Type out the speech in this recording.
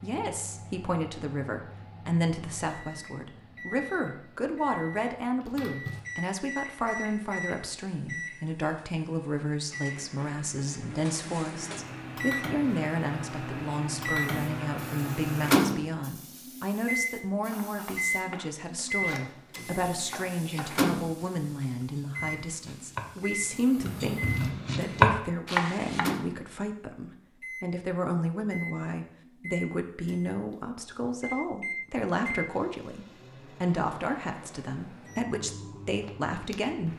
Yes, he pointed to the river, and then to the southwestward. River, good water, red and blue. And as we got farther and farther upstream, in a dark tangle of rivers, lakes, morasses, and dense forests, with here and there an unexpected long spur running out from the big mountains beyond, I noticed that more and more of these savages had a story about a strange and terrible woman land in the high distance. We seemed to think that if there were men, we could fight them, and if there were only women, why, there would be no obstacles at all. They laughed her cordially, and doffed our hats to them, at which they laughed again,